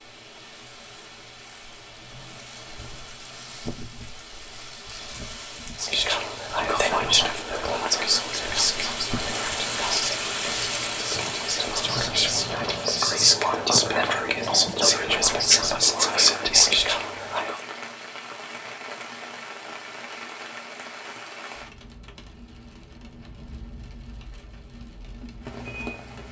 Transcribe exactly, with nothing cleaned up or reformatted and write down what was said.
(no speech)